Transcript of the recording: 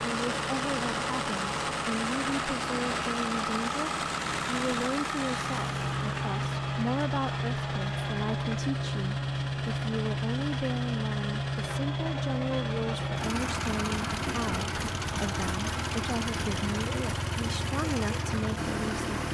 and whatever that happens, and you be preserved during the danger, you will learn for yourself, I trust, more about earthquakes than I can teach you, if you will only bear in mind the simple general rules for understanding the how of them, which I have given you here. Be strong enough to make the reason